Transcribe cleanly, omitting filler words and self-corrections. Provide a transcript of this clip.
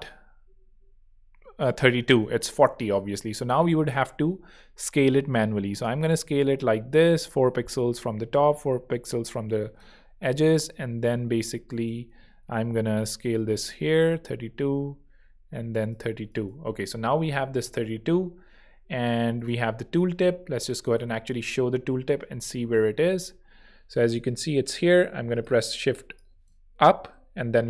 32, it's 40 obviously. So now we would have to scale it manually. So I'm going to scale it like this, 4 pixels from the top, 4 pixels from the edges, and then basically I'm going to scale this here, 32, and then 32. Okay, so now we have this 32 and we have the tooltip. Let's just go ahead and actually show the tooltip and see where it is. So as you can see, it's here. I'm going to press Shift up and then